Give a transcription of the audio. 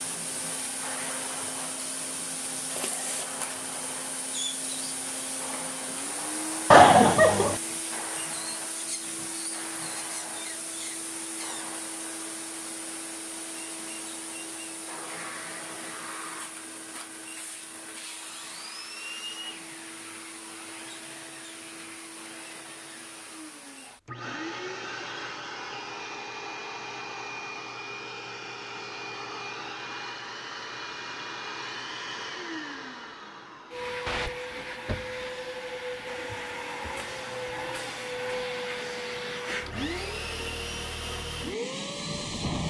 (no speech)